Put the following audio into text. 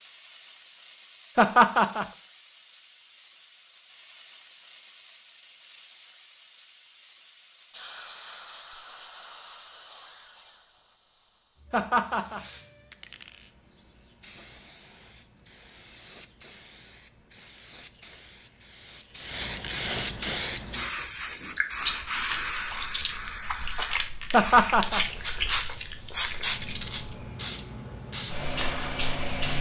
(no speech)